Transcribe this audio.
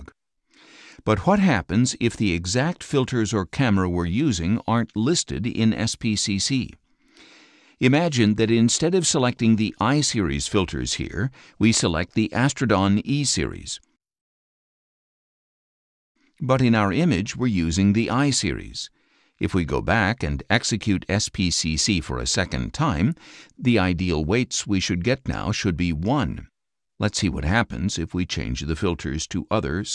But what happens if the exact filters or camera we're using aren't listed in SPCC? Imagine that instead of selecting the I-Series filters here, we select the Astrodon E-Series. But in our image, we're using the I-Series. If we go back and execute SPCC for a second time, the ideal weights we should get now should be 1. Let's see what happens if we change the filters to other